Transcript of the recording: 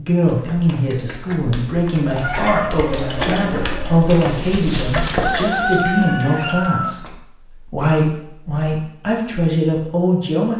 Girl coming here to school and breaking my heart over my rabbit, although I hated them just to be in your class. Why, I've treasured up old Joe and